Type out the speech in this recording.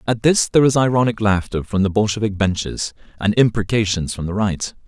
At this there is ironic laughter from the Bolshevik benches and imprecations from the right.